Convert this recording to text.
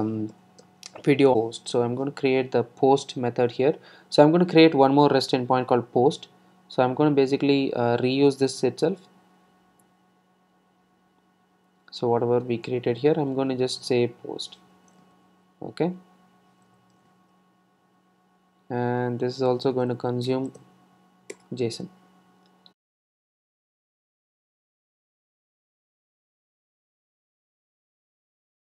video post. So I'm going to create the post method here. So I'm going to create one more REST endpoint called post. So I'm going to basically reuse this itself. So whatever we created here, I'm going to just say post. Okay, and this is also going to consume JSON.